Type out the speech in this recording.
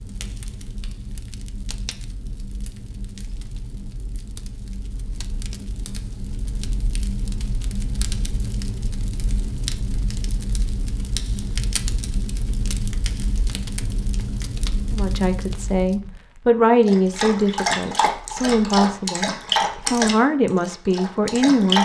Much I could say, but writing is so difficult, so impossible. How hard it must be for anyone